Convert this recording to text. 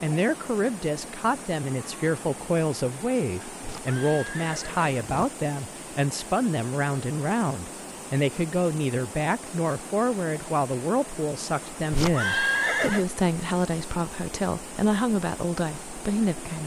and their Charybdis caught them in its fearful coils of wave, and rolled mast-high about them, and spun them round and round, and they could go neither back nor forward while the whirlpool sucked them in. He was staying at Halliday's private hotel, and I hung about all day, but he never came